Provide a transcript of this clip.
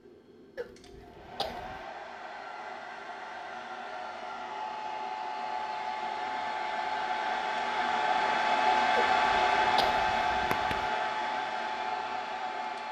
(no speech)